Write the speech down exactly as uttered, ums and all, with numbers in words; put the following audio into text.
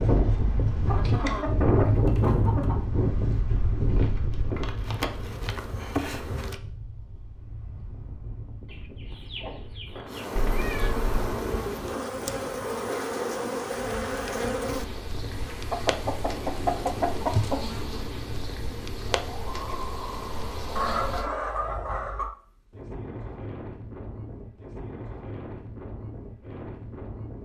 (no speech)